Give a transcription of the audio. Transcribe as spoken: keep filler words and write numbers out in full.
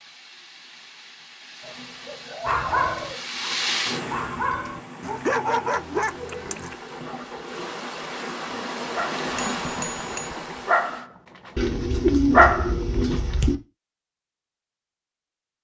(no speech)